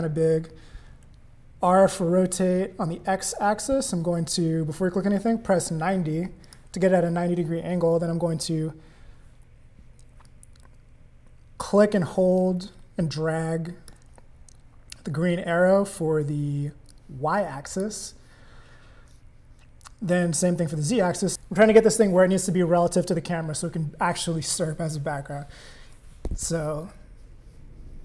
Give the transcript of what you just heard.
big. R for rotate on the x-axis, I'm going to, before you click anything, press 90 to get at a 90-degree angle. Then I'm going to click and hold and drag the green arrow for the y-axis. Then same thing for the z-axis. We're trying to get this thing where it needs to be relative to the camera so it can actually serve as a background. So